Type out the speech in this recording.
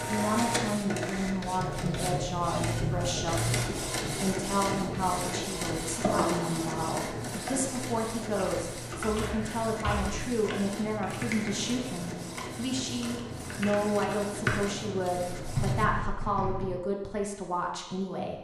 You want to turn the green water from dead jaw into fresh shelter and tell him how much he hurts out in the wild. This before he goes, so we can tell if I am true and if men are prudent to shoot him. Be she? No, I don't suppose she would, but that Pakal would be a good place to watch anyway.